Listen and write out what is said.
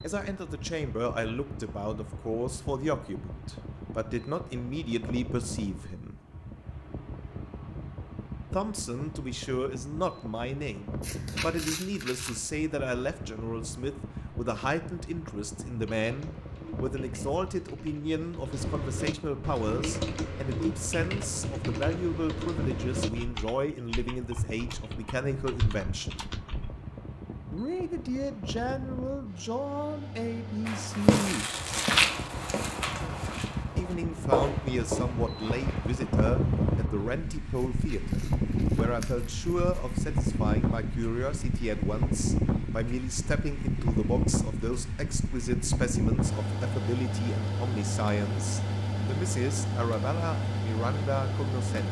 As I entered the chamber, I looked about, of course, for the occupant, but did not immediately perceive him. Thompson, to be sure, is not my name, but it is needless to say that I left General Smith with a heightened interest in the man, with an exalted opinion of his conversational powers, and a deep sense of the valuable privileges we enjoy in living in this age of mechanical invention. Brigadier General John A.B.C. Evening found me a somewhat late visitor at the Rantipole Theatre, where I felt sure of satisfying my curiosity at once by merely stepping into the box of those exquisite specimens of affability and omniscience, the Misses Arabella and Miranda Cognoscenti.